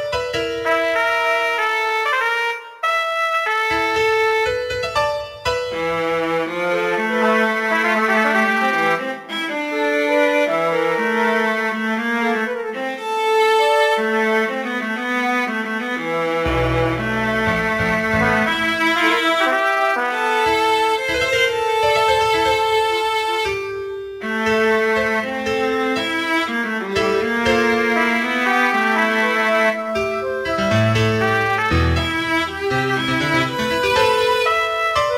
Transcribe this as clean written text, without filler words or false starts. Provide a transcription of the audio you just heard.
(no speech)